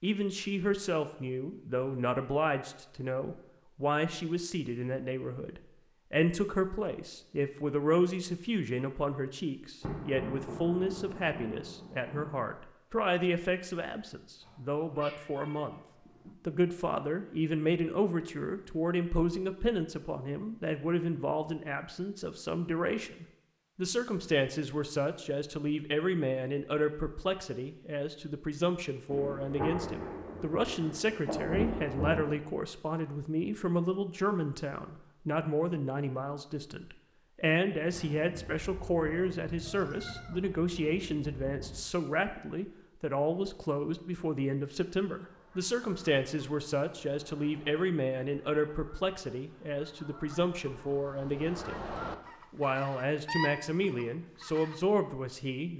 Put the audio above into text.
Even she herself knew, though not obliged to know, why she was seated in that neighborhood, and took her place, if with a rosy suffusion upon her cheeks, yet with fullness of happiness at her heart. Try the effects of absence, though but for a month. The good father even made an overture toward imposing a penance upon him that would have involved an absence of some duration. The circumstances were such as to leave every man in utter perplexity as to the presumption for and against him. The Russian secretary had latterly corresponded with me from a little German town, not more than 90 miles distant, and as he had special couriers at his service, the negotiations advanced so rapidly that all was closed before the end of September. The circumstances were such as to leave every man in utter perplexity as to the presumption for and against him. While as to Maximilian, so absorbed was he